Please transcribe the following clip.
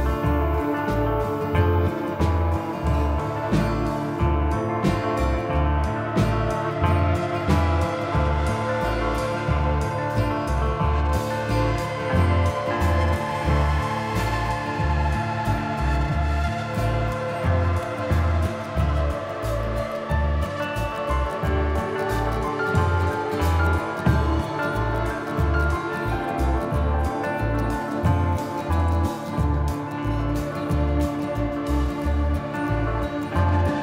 (no speech)